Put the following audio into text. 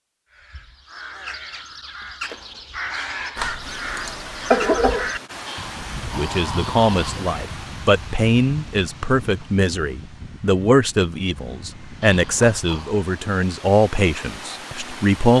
Which is the calmest life. But pain is perfect misery, the worst of evils, and excessive overturns all patience. Repulsion